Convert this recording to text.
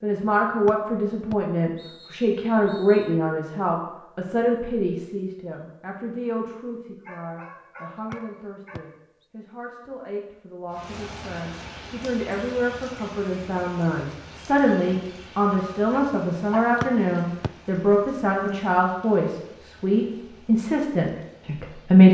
But as Monica wept for disappointment, for she had counted greatly on his help, a sudden pity seized him. "After thee, O truth," he cried, "I hungered and thirsted." His heart still ached for the loss of his friend. He turned everywhere for comfort and found none. Suddenly, on the stillness of a summer afternoon, there broke the sound of a child's voice, sweet, insistent, and made